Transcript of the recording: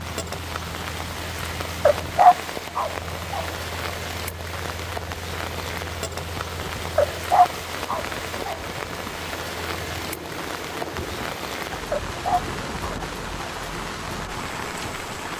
(no speech)